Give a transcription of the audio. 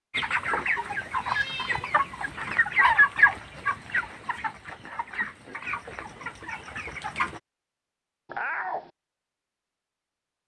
Ow!